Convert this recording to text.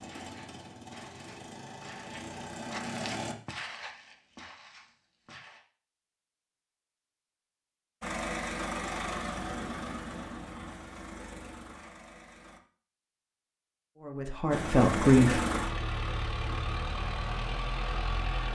Or with heartfelt grief.